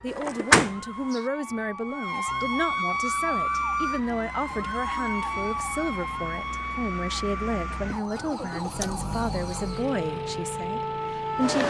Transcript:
The old woman to whom the rosemary belongs did not want to sell it, even though I offered her a handful of silver for it. Home where she had lived when her little grandson's father was a boy, she said, and she